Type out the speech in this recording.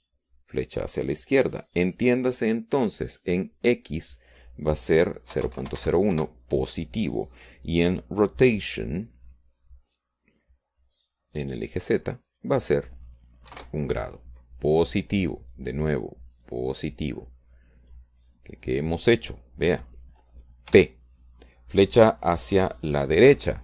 flecha hacia la izquierda. Entiéndase entonces, en X va a ser 0.01 positivo y en rotation, en el eje Z, va a ser 1 grado. Positivo, de nuevo, positivo. ¿Qué hemos hecho? Vea, P. Flecha hacia la derecha.